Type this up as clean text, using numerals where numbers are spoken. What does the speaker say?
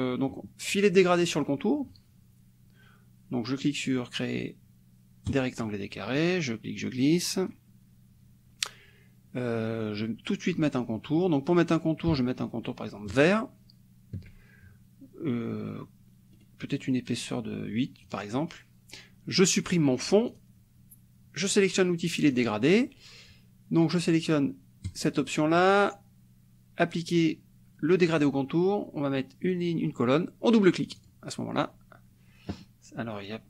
donc filet dégradé sur le contour. Donc je clique sur créer des rectangles et des carrés, je clique, je glisse. Je vais tout de suite mettre un contour. Donc pour mettre un contour, je vais mettre un contour par exemple vert. Peut-être une épaisseur de 8 par exemple. Je supprime mon fond. Je sélectionne l'outil filet dégradé. Donc je sélectionne cette option là. Appliquer le dégradé au contour. On va mettre une ligne, une colonne. On double-clique à ce moment-là. Alors il y a